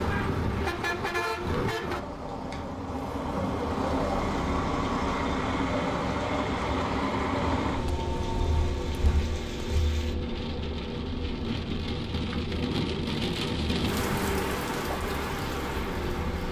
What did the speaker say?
(no speech)